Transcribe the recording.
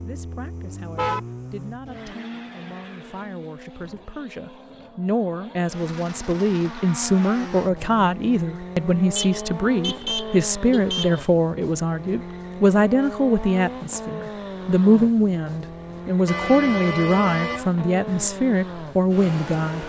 This practice, however, did not obtain among the fire worshippers of Persia, nor, as was once believed, in Sumer or Akkad either. When he ceased to breathe, his spirit, therefore, it was argued, was identical with the atmosphere, the moving wind, and was accordingly derived from the atmospheric or wind god.